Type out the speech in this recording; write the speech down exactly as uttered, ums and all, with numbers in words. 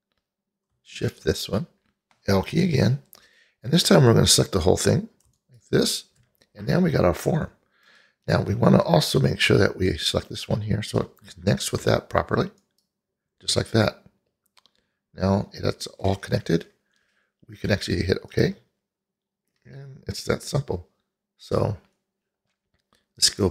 Shift this one, L key again. And this time we're going to select the whole thing like this. And now we got our form. Now we want to also make sure that we select this one here so it connects with that properly. Just like that. Now that's all connected. We can actually hit OK. And it's that simple. So let's go